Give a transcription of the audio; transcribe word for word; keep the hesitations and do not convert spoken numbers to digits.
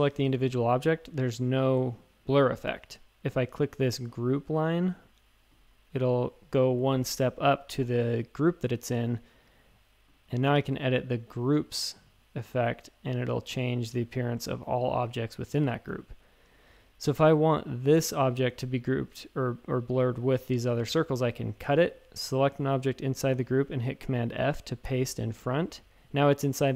select the individual object, there's no blur effect. If I click this group line, it'll go one step up to the group that it's in, and now I can edit the groups effect and it'll change the appearance of all objects within that group. So if I want this object to be grouped or, or blurred with these other circles, I can cut it, select an object inside the group and hit Command F to paste in front. Now it's inside